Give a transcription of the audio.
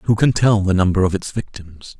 Who can tell the number of its victims?